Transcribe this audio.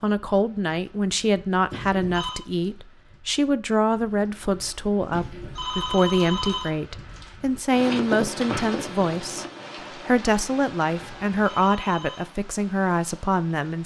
On a cold night, when she had not had enough to eat, she would draw the red footstool up before the empty grate and say in the most intense voice her desolate life and her odd habit of fixing her eyes upon them and